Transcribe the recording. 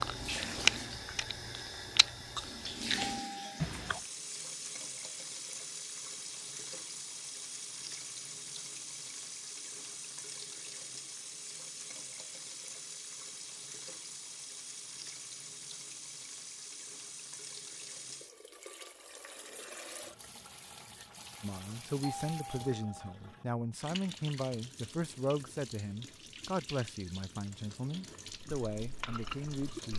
So we send the provisions home. Now when Simon came by, the first rogue said to him, "God bless you, my fine gentleman." The way, and the king reached his